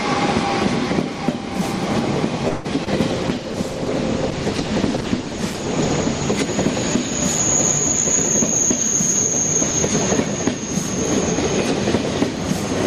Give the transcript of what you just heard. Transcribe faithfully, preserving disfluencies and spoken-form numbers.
(no speech)